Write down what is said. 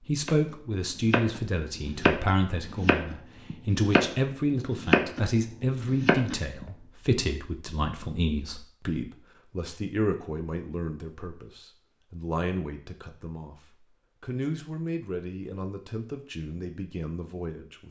He spoke with a studious fidelity to a parenthetical manner, into which every little fact, that is, every detail, fitted with delightful ease. Beat, lest the Iroquois might learn their purpose, and lie in wait to cut them off. Canoes were made ready, and on the 10th of June they began the voyage,